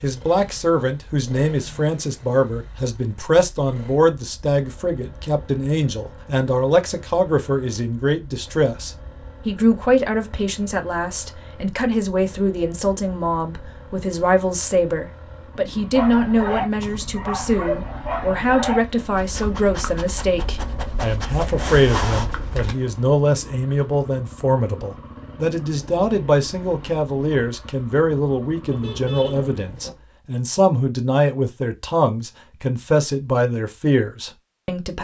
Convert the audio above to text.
His black servant, whose name is Francis Barber, has been pressed on board the Stag frigate, Captain Angel, and our lexicographer is in great distress. He grew quite out of patience at last, and cut his way through the insulting mob with his rival's saber. But he did not know what measures to pursue, or how to rectify so gross a mistake. I am half afraid of him, but he is no less amiable than formidable. That it is doubted by single cavaliers can very little weaken the general evidence, and some who deny it with their tongues confess it by their fears.